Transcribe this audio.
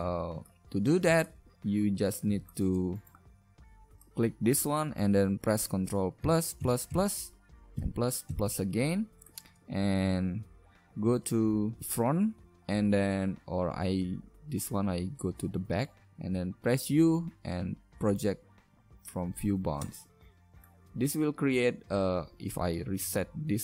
To do that, you just need to click this one and then press Ctrl plus and plus again, and go to front, and then this one I go to the back, and then press U and project from view bounds. This will create if I reset this